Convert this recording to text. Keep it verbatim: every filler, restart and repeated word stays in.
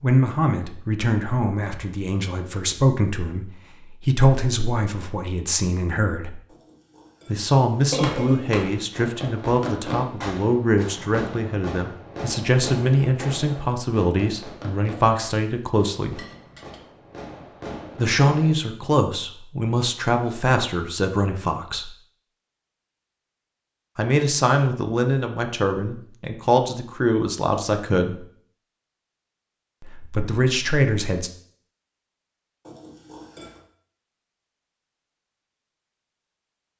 When Muhammad returned home after the angel had first spoken to him, he told his wife of what he had seen and heard. They saw misty blue haze drifting above the top of a low ridge directly ahead of them. It suggested many interesting possibilities, and Running Fox studied it closely. "The Shawnees are close. We must travel faster," said Running Fox. I made a sign with the linen of my turban and called to the crew as loud as I could. But the rich traders had